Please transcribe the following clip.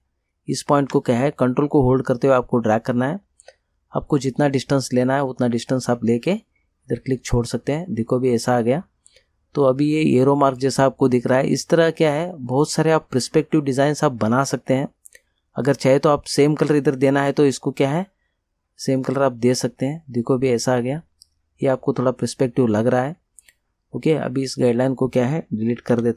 इस पॉइंट को क्या है, कंट्रोल को होल्ड करते हुए आपको ड्रैग करना है। आपको जितना डिस्टेंस लेना है उतना डिस्टेंस आप लेके इधर क्लिक छोड़ सकते हैं। देखो अभी ऐसा आ गया। तो अभी ये एरो मार्क जैसा आपको दिख रहा है। इस तरह क्या है, बहुत सारे आप पर्सपेक्टिव डिज़ाइंस आप बना सकते हैं। अगर चाहे तो आप सेम कलर इधर देना है तो इसको क्या है, सेम कलर आप दे सकते हैं। देखो अभी ऐसा आ गया। ये आपको थोड़ा पर्सपेक्टिव लग रहा है। ओके, अभी इस गाइडलाइन को क्या है डिलीट कर देते हैं।